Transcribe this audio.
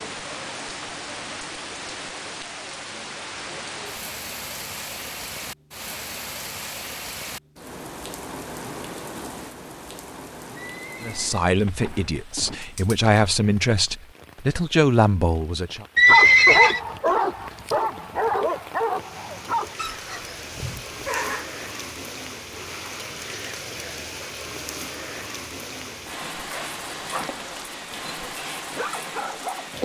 An asylum for idiots, in which I have some interest. Little Joe Lambole was a child.